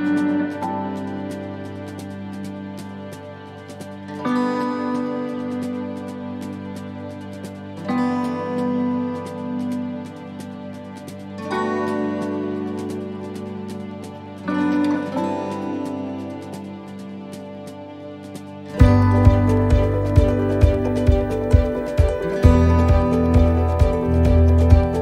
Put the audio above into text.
(no speech)